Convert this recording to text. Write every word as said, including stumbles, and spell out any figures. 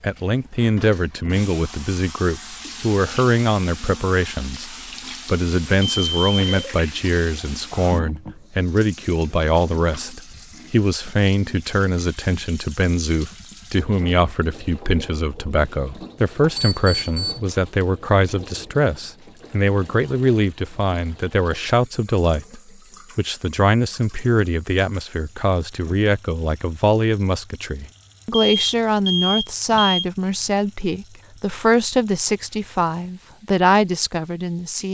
At length he endeavored to mingle with the busy group, who were hurrying on their preparations, but his advances were only met by jeers and scorn, and ridiculed by all the rest. He was fain to turn his attention to Ben Zoof, to whom he offered a few pinches of tobacco. Their first impression was that they were cries of distress, and they were greatly relieved to find that there were shouts of delight, which the dryness and purity of the atmosphere caused to re-echo like a volley of musketry. Glacier on the north side of Merced Peak, the first of the sixty-five that I discovered in the Sierra.